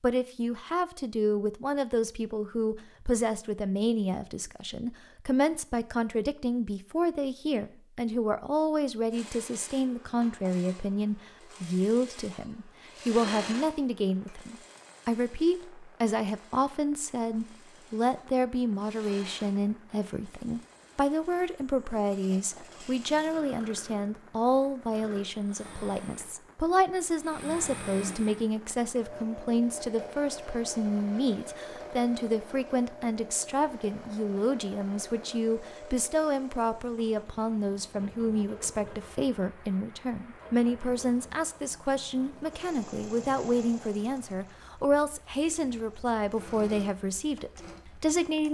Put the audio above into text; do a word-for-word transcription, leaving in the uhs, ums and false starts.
But if you have to do with one of those people who, possessed with a mania of discussion, commence by contradicting before they hear, and who are always ready to sustain the contrary opinion, yield to him. You will have nothing to gain with him. I repeat, as I have often said, let there be moderation in everything. By the word improprieties, we generally understand all violations of politeness. Politeness is not less opposed to making excessive complaints to the first person you meet than to the frequent and extravagant eulogiums which you bestow improperly upon those from whom you expect a favor in return. Many persons ask this question mechanically without waiting for the answer, or else hasten to reply before they have received it, designating